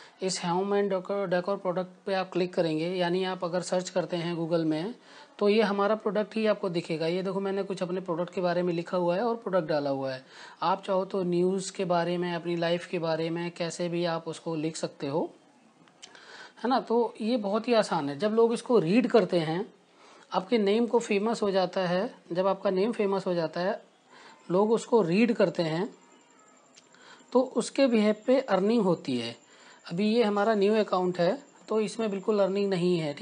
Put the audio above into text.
इस home and decor product पे आप क्लिक करेंगे, यानी आप अगर सर्च करते हैं गूगल में तो ये हमारा प्रोडक्ट ही आपको दिखेगा। ये देखो मैंने कुछ अपने प्रोडक्ट के बारे में लिखा हुआ है और प्रोडक्ट डाला हुआ है। आप चाहो तो न्यूज़ के बारे में, अपनी लाइफ के बारे में कैसे भी आप उसको लिख सकते हो, है ना। तो ये बहुत ही आसान है। जब लोग इसको रीड करते हैं, आपके नेम को फेमस हो जाता है, जब आपका नेम फेमस हो जाता है, लोग उसको रीड करते हैं तो उसके बिहेव पे अर्निंग होती है। अभी ये हमारा न्यू अकाउंट है तो इसमें बिल्कुल अर्निंग नहीं है।